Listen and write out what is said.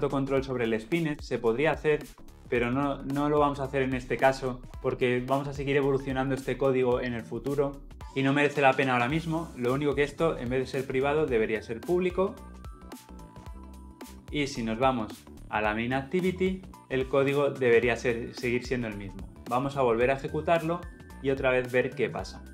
control sobre el spinner, se podría hacer, pero no lo vamos a hacer en este caso porque vamos a seguir evolucionando este código en el futuro y no merece la pena ahora mismo. Lo único que esto, en vez de ser privado, debería ser público. Y si nos vamos a la main activity, el código debería seguir siendo el mismo. Vamos a volver a ejecutarlo y otra vez ver qué pasa.